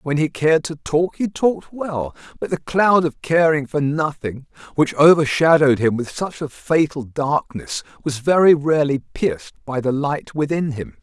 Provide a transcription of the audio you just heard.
When he cared to talk, he talked well, but the cloud of caring for nothing, which overshadowed him with such a fatal darkness, was very rarely pierced by the light within him.